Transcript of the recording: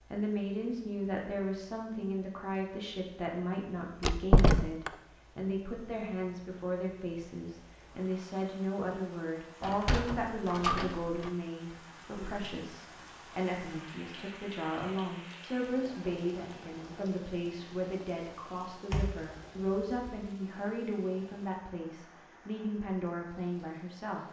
And the maidens knew that there was something in the cry of the ship that might not be gainsaid, and they put their hands before their faces, and they said no other word. All things that belonged to the Golden Maid were precious, and Epimetheus took the jar along. Cerberus bayed at him from the place where the dead crossed the river, rose up, and he hurried away from that place, leaving Pandora playing by herself.